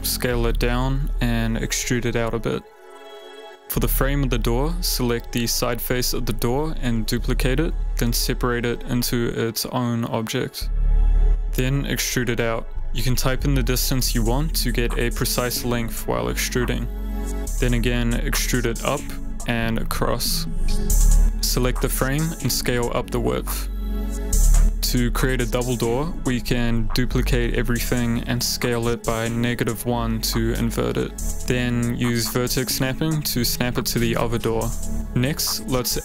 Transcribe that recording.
scale it down and extrude it out a bit. For the frame of the door, select the side face of the door and duplicate it, then separate it into its own object. Then extrude it out. You can type in the distance you want to get a precise length while extruding. Then again, extrude it up and across. Select the frame and scale up the width. To create a double door, we can duplicate everything and scale it by -1 to invert it. Then use vertex snapping to snap it to the other door. Next, let's